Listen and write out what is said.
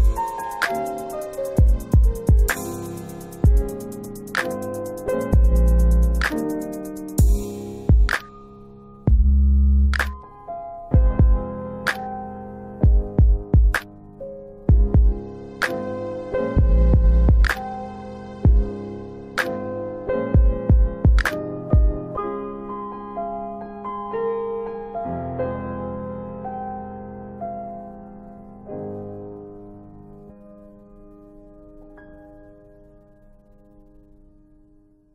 (no speech)